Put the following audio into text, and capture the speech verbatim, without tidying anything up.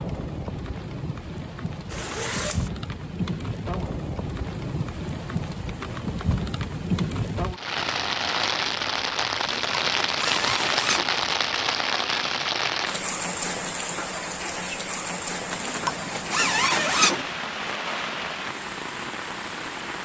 (no speech)